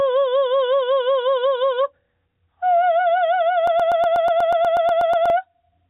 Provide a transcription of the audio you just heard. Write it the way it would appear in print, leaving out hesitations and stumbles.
(no speech)